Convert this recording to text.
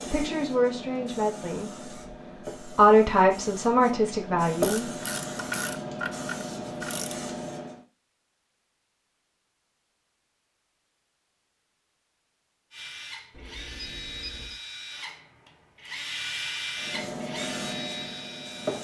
Pictures were a strange medley. Autotypes of some artistic value,